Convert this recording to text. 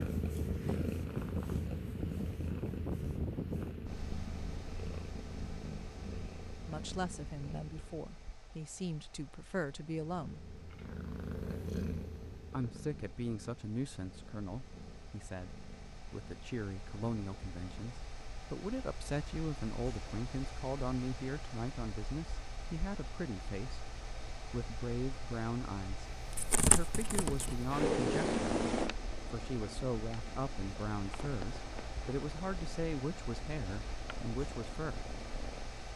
Much less of him than before. He seemed to prefer to be alone. "I'm sick at being such a nuisance, Colonel," he said, with the cheery colonial conventions. "But would it upset you if an old acquaintance called on me here tonight on business?" He had a pretty face, with brave brown eyes, but her figure was beyond conjecture, for she was so wrapped up in brown furs that it was hard to say which was hair and which was fur.